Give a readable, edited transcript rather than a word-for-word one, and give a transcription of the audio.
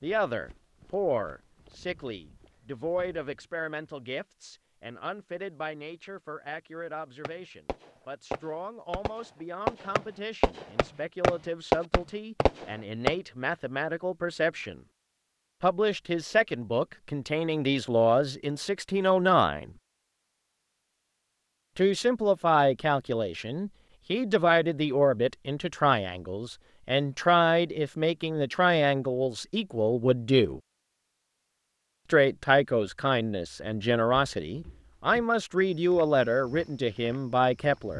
The other, poor, sickly, devoid of experimental gifts, and unfitted by nature for accurate observation, but strong almost beyond competition in speculative subtlety and innate mathematical perception. Published his second book containing these laws in 1609. To simplify calculation, he divided the orbit into triangles and tried if making the triangles equal would do. To illustrate Tycho's kindness and generosity, I must read you a letter written to him by Kepler.